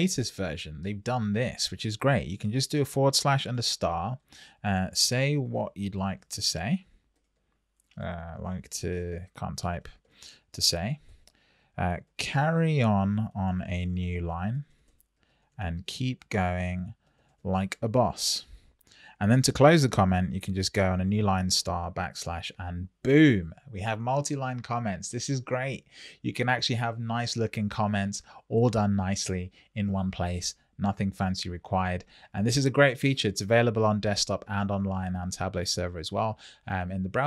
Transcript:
latest version, they've done this, which is great. You can just do a / and a star, say what you'd like to say. Can't type to say. Carry on a new line and keep going like a boss. And then to close the comment, you can just go on a new line star / and boom, we have multi-line comments. This is great. You can actually have nice looking comments all done nicely in one place. Nothing fancy required. And this is a great feature. It's available on desktop and online and Tableau server as well. In the browser